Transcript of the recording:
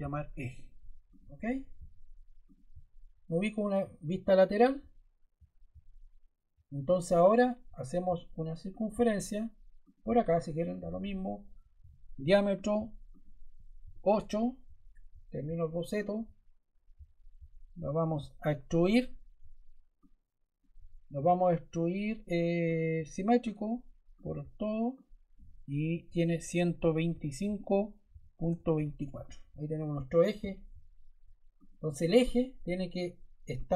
llamar eje. ¿Ok? Ubico una vista lateral. Entonces ahora hacemos una circunferencia por acá, si quieren, da lo mismo. Diámetro 8. Termino el boceto. Lo vamos a extruir. Lo vamos a extruir simétrico por todo. Y tiene 125.24. Ahí tenemos nuestro eje. Entonces el eje tiene que estar